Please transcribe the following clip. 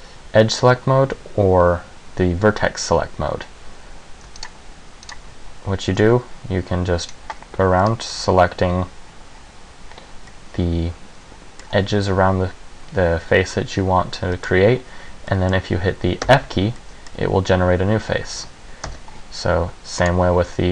edge select mode or the vertex select mode. What you do, you can just go around selecting the edges around the face that you want to create, and then if you hit the F key, it will generate a new face. So same way with the